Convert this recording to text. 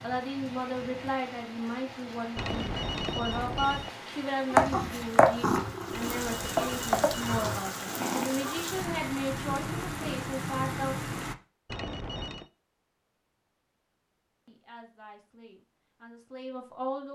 Aladdin's mother replied that he might do what he did. For her part, she would have nothing to do with it and never to anything more about it. The magician had made choices of place and sat down as thy slave, and the slave of all